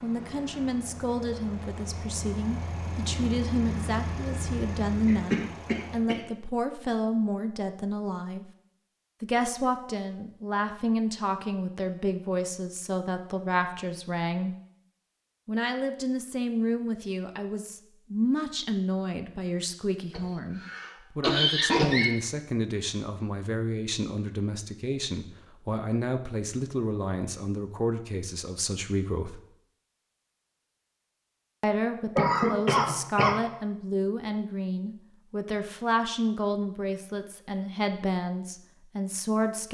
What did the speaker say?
When the countryman scolded him for this proceeding, he treated him exactly as he had done the nun, and left the poor fellow more dead than alive. The guests walked in, laughing and talking with their big voices so that the rafters rang. When I lived in the same room with you, I was much annoyed by your squeaky horn. What I have explained in the second edition of my variation under domestication, why I now place little reliance on the recorded cases of such regrowth. With their clothes of scarlet and blue and green, with their flashing golden bracelets and headbands and sword